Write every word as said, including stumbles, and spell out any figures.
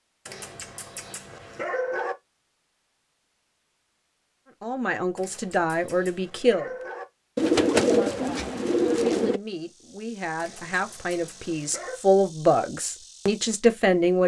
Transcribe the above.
All my uncles to die or to be killed. When we meet, we had a half pint of peas full of bugs. Each is defending what